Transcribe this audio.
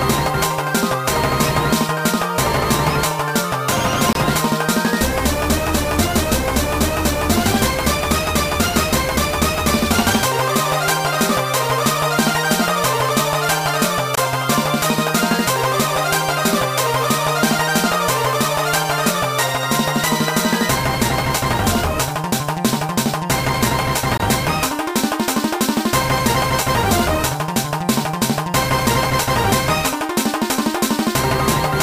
(no speech)